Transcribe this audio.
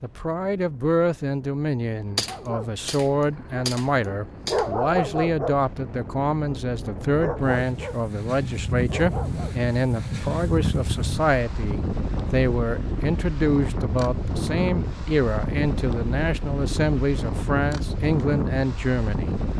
The pride of birth and dominion of the sword and the mitre wisely adopted the Commons as the third branch of the legislature, and in the progress of society they were introduced about the same era into the National Assemblies of France, England, and Germany.